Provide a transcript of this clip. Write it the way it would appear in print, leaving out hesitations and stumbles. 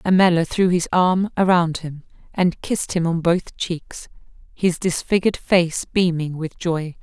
Amela threw his arm around him and kissed him on both cheeks, his disfigured face beaming with joy.